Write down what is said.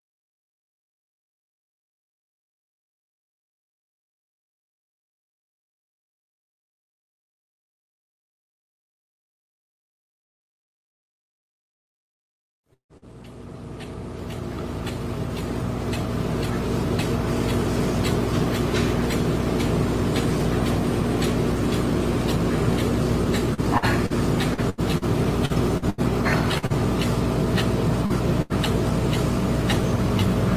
(no speech)